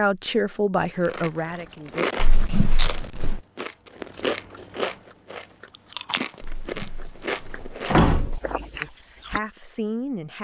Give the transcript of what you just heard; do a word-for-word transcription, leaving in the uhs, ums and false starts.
crowd cheerful by her erratic engagement. Half seen and half